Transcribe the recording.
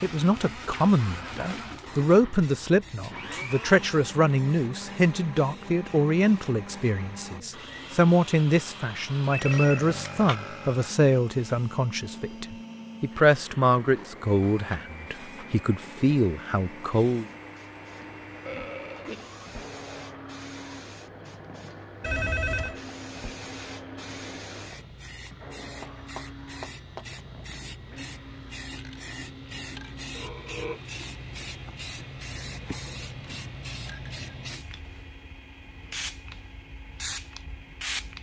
It was not a common murder. The rope and the slipknot, the treacherous running noose, hinted darkly at Oriental experiences. Somewhat in this fashion might a murderous thug have assailed his unconscious victim. He pressed Margaret's cold hand. He could feel how cold.